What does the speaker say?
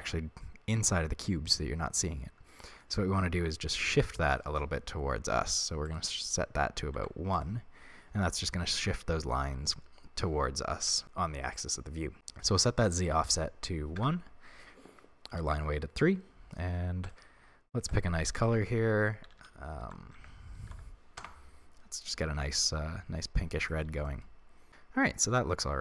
actually inside of the cube so that you're not seeing it. So what we want to do is just shift that a little bit towards us. So we're going to set that to about 1, and that's just going to shift those lines towards us on the axis of the view. So we'll set that Z offset to 1, our line weight at 3, and let's pick a nice color here. Let's just get a nice pinkish red going. All right, so that looks all right.